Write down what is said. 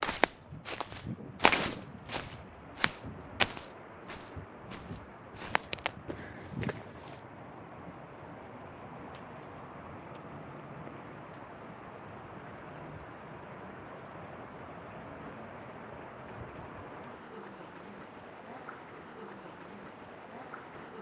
(no speech)